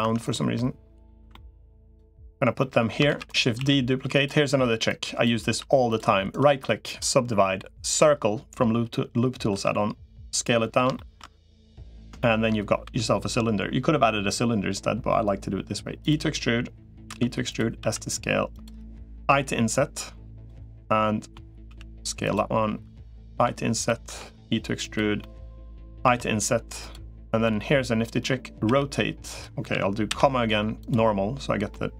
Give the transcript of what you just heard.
around for some reason. I'm gonna put them here, Shift D, duplicate. Here's another trick. I use this all the time. Right click, subdivide, circle from Loop Tools add-on, scale it down, and then you've got yourself a cylinder. You could have added a cylinder instead, but I like to do it this way. E to extrude, S to scale, I to inset, and scale that one, I to inset, E to extrude, I to inset, and then here's a nifty trick, rotate. Okay, I'll do comma again, normal, so I get the